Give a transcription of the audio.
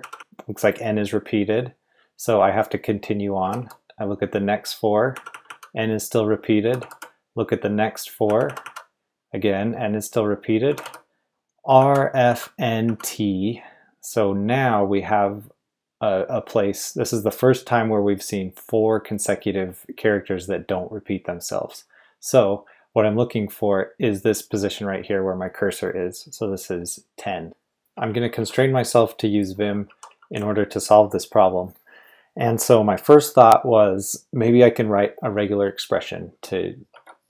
Looks like n is repeated, so I have to continue on. I look at the next 4, n is still repeated. Look at the next 4, again, n is still repeated. R, F, N, T. So now we have a place. This is the first time where we've seen 4 consecutive characters that don't repeat themselves. So what I'm looking for is this position right here where my cursor is. So this is 10. I'm going to constrain myself to use Vim in order to solve this problem. And so my first thought was maybe I can write a regular expression to